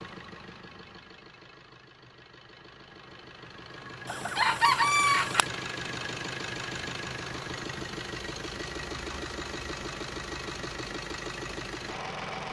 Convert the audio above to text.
(no speech)